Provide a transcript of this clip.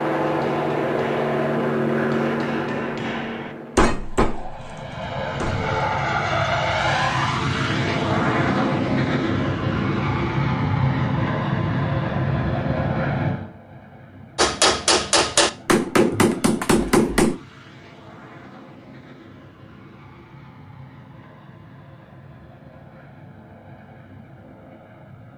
(no speech)